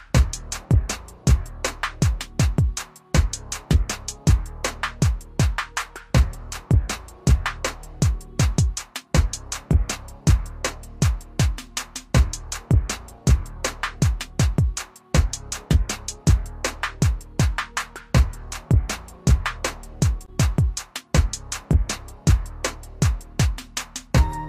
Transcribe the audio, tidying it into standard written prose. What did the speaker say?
(no speech)